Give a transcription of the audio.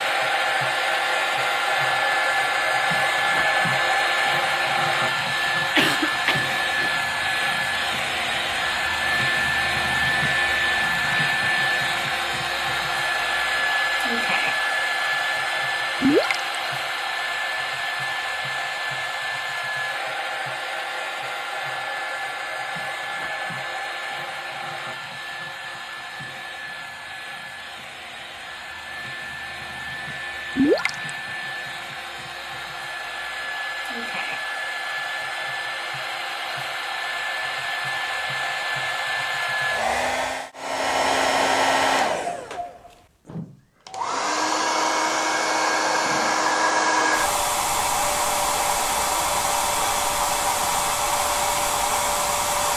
(no speech)